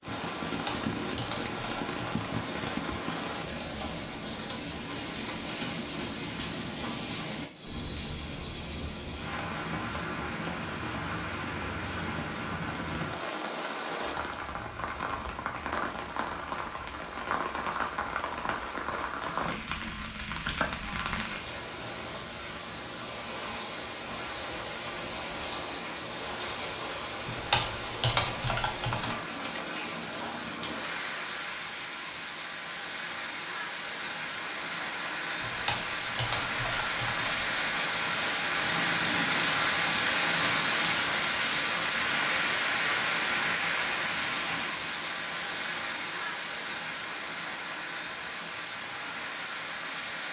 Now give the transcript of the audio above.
(no speech)